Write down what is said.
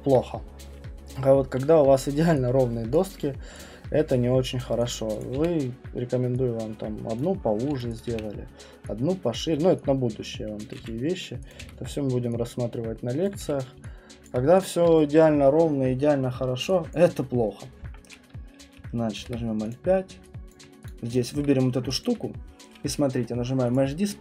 плохо. А вот когда у вас идеально ровные доски, это не очень хорошо. Рекомендую вам там одну поуже сделали, одну пошире. Это на будущее вам такие вещи. Это все мы будем рассматривать на лекциях. Когда все идеально ровно, идеально хорошо, это плохо. Значит, нажмем L5. Здесь выберем вот эту штуку. И смотрите, нажимаем HD